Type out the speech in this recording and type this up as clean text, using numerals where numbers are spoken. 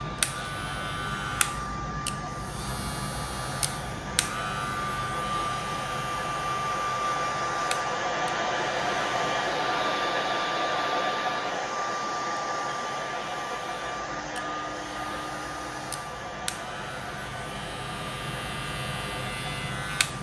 (no speech)